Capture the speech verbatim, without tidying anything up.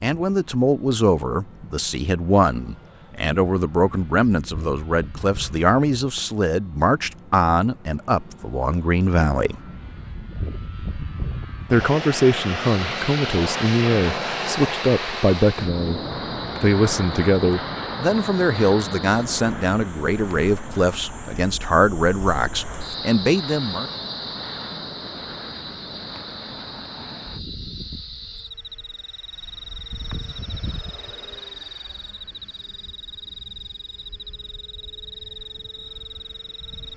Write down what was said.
And when the tumult was over, the sea had won, and over the broken remnants of those red cliffs the armies of Slid marched on and up the long green valley. Their conversation hung comatose in the air, switched up by Beck and I. They listened together. Then from their hills the gods sent down a great array of cliffs against hard red rocks, and bade them march.